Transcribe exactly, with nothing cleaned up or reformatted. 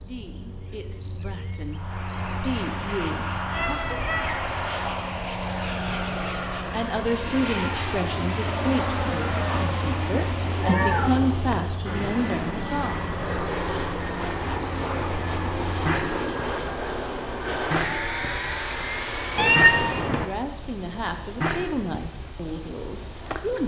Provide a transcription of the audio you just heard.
D. It. Bracken. D. You. And other soothing expressions escaped from the speaker as he clung fast to the unbound dog. Grasping the haft of a table knife, old wolf.